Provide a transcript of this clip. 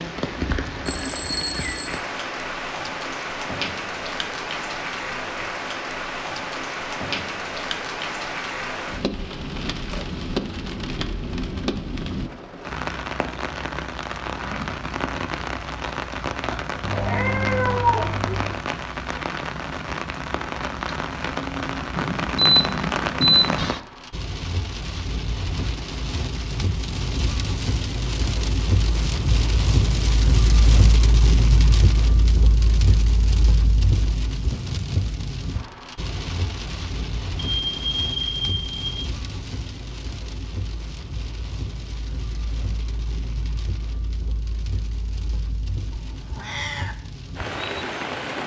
(no speech)